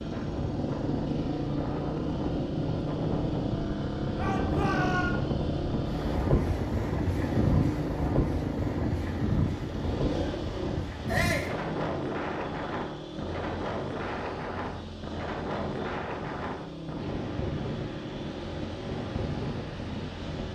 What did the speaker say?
(no speech)